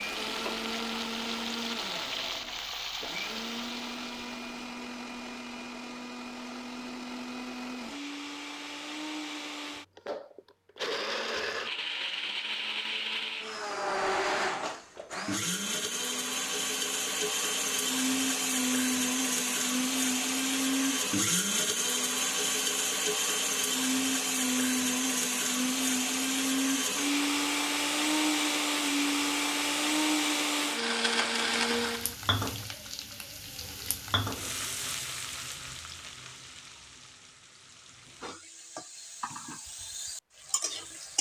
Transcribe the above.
(no speech)